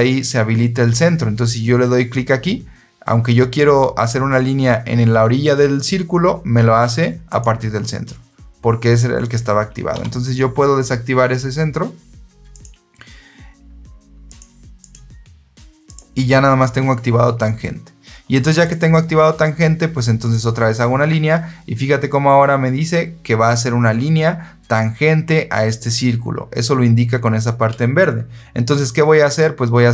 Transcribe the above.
ahí se habilita el centro. Entonces si yo le doy clic aquí, aunque yo quiero hacer una línea en la orilla del círculo, me lo hace a partir del centro, porque ese era el que estaba activado. Entonces yo puedo desactivar ese centro y ya nada más tengo activado tangente. Y entonces ya que tengo activado tangente, pues entonces otra vez hago una línea y fíjate cómo ahora me dice que va a ser una línea tangente a este círculo. Eso lo indica con esa parte en verde. Entonces, ¿qué voy a hacer? Pues voy a